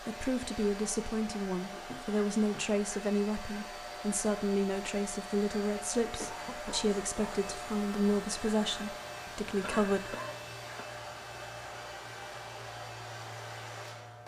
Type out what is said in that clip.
It proved to be a disappointing one, for there was no trace of any weapon, and certainly no trace of the little red slips which she had expected to find in Wilbur's possession, thickly covered.